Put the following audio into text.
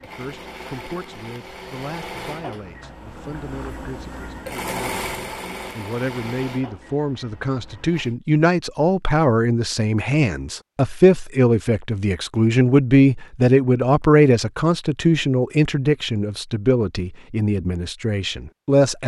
First, comports with, the last violates the fundamental principles of the Constitution. And whatever may be the forms of the Constitution, unites all power in the same hands. A fifth ill effect of the exclusion would be that it would operate as a constitutional interdiction of stability in the administration. Less